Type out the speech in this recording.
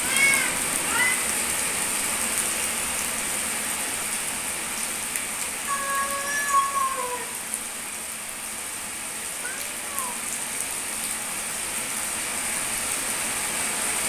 (no speech)